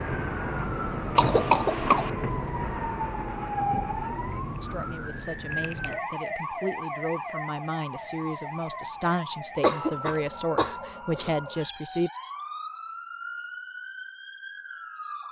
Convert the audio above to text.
Struck me with such amazement that it completely drove from my mind a series of most astonishing statements of various sorts which had just preceded